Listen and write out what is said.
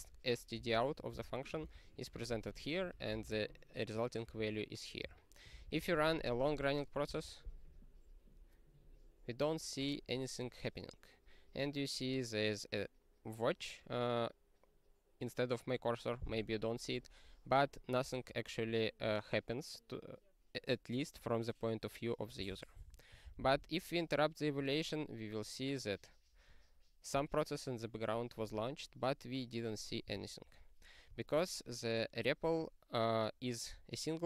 stdout of the function is presented here, and the resulting value is here. If you run a long-running process, we don't see anything happening, and you see there's a watch instead of my cursor. Maybe you don't see it, but nothing actually happens, at least from the point of view of the user. But if we interrupt the evaluation, we will see that some process in the background was launched, but we didn't see anything, because the REPL is a single